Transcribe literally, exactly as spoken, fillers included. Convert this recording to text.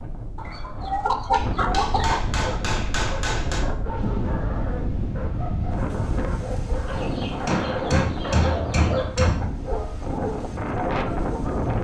(no speech)